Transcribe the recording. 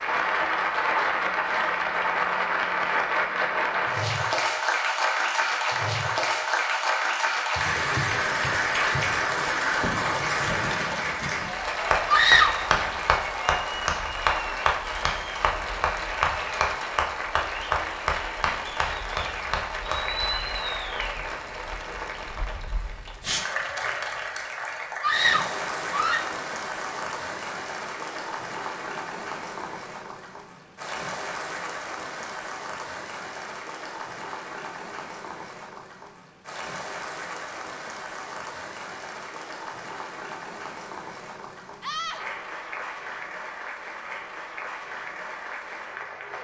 (no speech)